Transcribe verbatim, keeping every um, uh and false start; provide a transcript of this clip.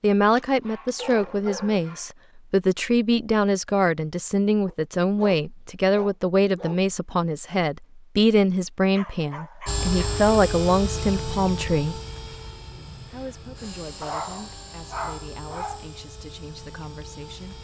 The Amalekite met the stroke with his mace, but the tree beat down his guard, and descending with its own weight, together with the weight of the mace upon his head, beat in his brain pan, and he fell like a long-stemmed palm tree. How is Popenjoy, Brotherton? Asked Lady Alice, anxious to change the conversation.